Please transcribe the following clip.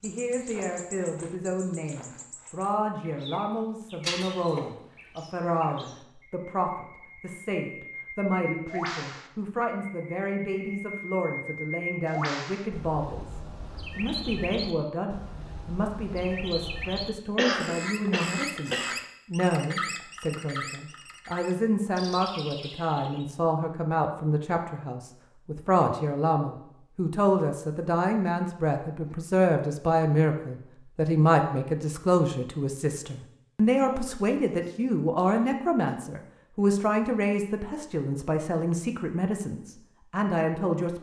He hears the air filled with his own name, Fra Girolamo Savonarola of Ferrara, the prophet, the saint, the mighty preacher, who frightens the very babies of Florence into laying down their wicked baubles. It must be they who have done it. It must be they who have spread the stories about you and your medicines. No, said Cronaca. I was in San Marco at the time and saw her come out from the chapter house with Fra Girolamo, who told us that the dying man's breath had been preserved as by a miracle, that he might make a disclosure to his sister. And they are persuaded that you are a necromancer, who is trying to raise the pestilence by selling secret medicines. And I am told your